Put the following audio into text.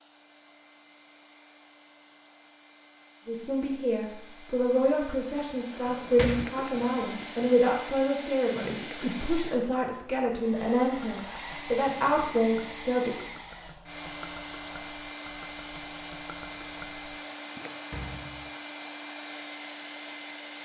We'll soon be here, for the royal procession starts within half an hour, and without further ceremony we push aside the skeleton and enter. But that outbreak shall be...